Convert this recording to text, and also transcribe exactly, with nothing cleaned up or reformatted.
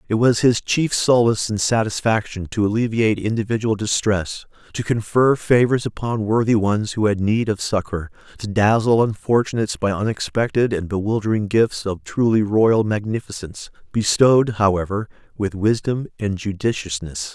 It was his chief solace and satisfaction to alleviate individual distress, to confer favors upon worthy ones who had need of succor, to dazzle unfortunates by unexpected and bewildering gifts of truly royal magnificence, bestowed, however, with wisdom and judiciousness.